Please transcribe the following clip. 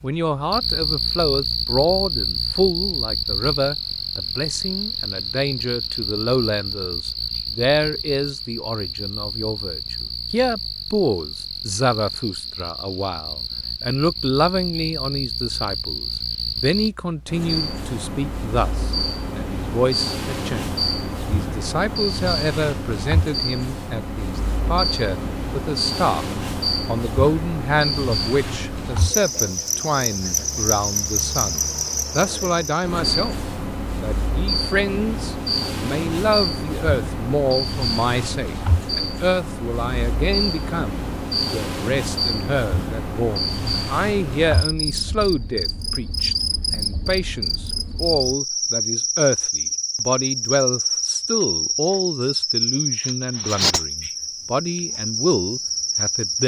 When your heart overfloweth broad and full like the river, a blessing and a danger to the lowlanders, there is the origin of your virtue. Here paused Zarathustra a while, and looked lovingly on his disciples. Then he continued to speak thus, and his voice had changed. His disciples, however, presented him at his departure with a staff, on the golden handle of which a serpent twined round the sun. Thus will I die myself, that ye friends may love the earth more for my sake, and earth will I again become, to rest in her that bore me. I hear only slow death preached, and patience with all that is earthly. Body dwelleth still all this delusion and blundering. Body and will hath it there.